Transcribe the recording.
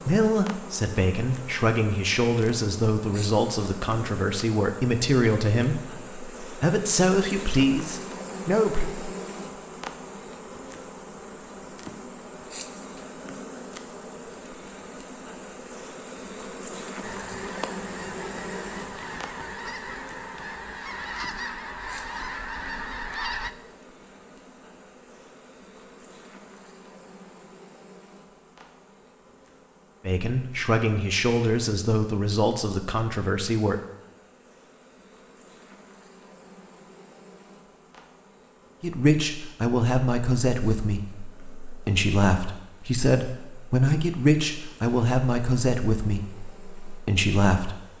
"Well," said Bacon, shrugging his shoulders as though the results of the controversy were immaterial to him, "have it so if you please. Noble." Bacon, shrugging his shoulders as though the results of the controversy were... "Get rich, I will have my Cosette with me." And she laughed. She said, "When I get rich, I will have my Cosette with me." And she laughed.